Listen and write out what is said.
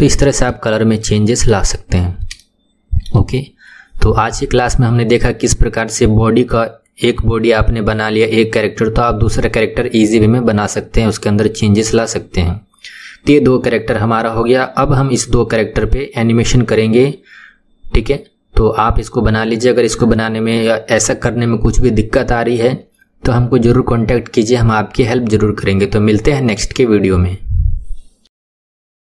तो इस तरह से आप कलर में चेंजेस ला सकते हैं। ओके, तो आज की क्लास में हमने देखा किस प्रकार से बॉडी का एक बॉडी आपने बना लिया एक कैरेक्टर, तो आप दूसरा कैरेक्टर इजी वे में बना सकते हैं, उसके अंदर चेंजेस ला सकते हैं। तो ये 2 कैरेक्टर हमारा हो गया। अब हम इस 2 कैरेक्टर पे एनिमेशन करेंगे, ठीक है। तो आप इसको बना लीजिए। अगर इसको बनाने में या ऐसा करने में कुछ भी दिक्कत आ रही है तो हमको ज़रूर कांटेक्ट कीजिए, हम आपकी हेल्प ज़रूर करेंगे। तो मिलते हैं नेक्स्ट के वीडियो में।